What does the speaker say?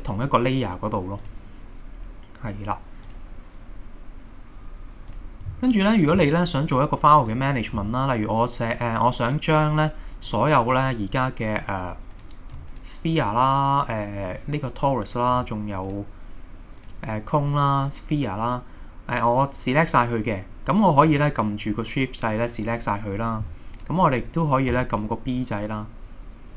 同一個 layer 嗰度咯。係啦。跟住咧，如果你咧想做一個 file 嘅 management 啦，例如我想將咧所有咧而家嘅sphere 啦，呢個 torus 啦，仲有cone 啦 sphere 啦，我 select 晒佢嘅，咁我可以咧撳住個 shift 掣咧 select 晒佢啦。咁我哋都可以咧撳個 B 掣啦。